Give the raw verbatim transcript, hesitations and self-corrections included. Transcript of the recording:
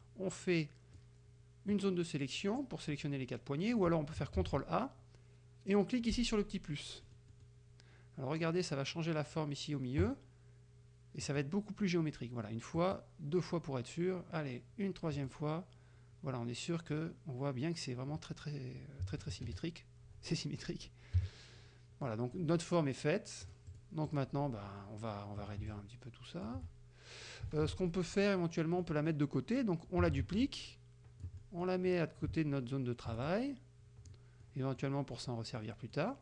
on fait une zone de sélection pour sélectionner les quatre poignées, ou alors on peut faire contrôle A, et on clique ici sur le petit plus. Alors regardez, ça va changer la forme ici au milieu, et ça va être beaucoup plus géométrique. Voilà, une fois, deux fois pour être sûr, allez, une troisième fois, voilà, on est sûr que, on voit bien que c'est vraiment très très très très symétrique, c'est symétrique. Voilà, donc notre forme est faite, donc maintenant, ben, on va, on va réduire un petit peu tout ça. Euh, ce qu'on peut faire éventuellement, on peut la mettre de côté, donc on la duplique, on la met à côté de notre zone de travail, éventuellement pour s'en resservir plus tard.